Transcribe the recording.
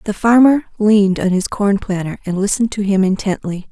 The farmer leaned on his corn planter and listened to him intently.